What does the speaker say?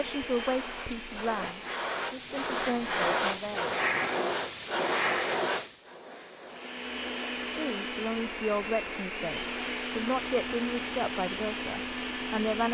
Searching for a waste piece of land. Just simply translate my veil. Trees belonging to the old Wrexham estate have not yet been used up by the builder, and their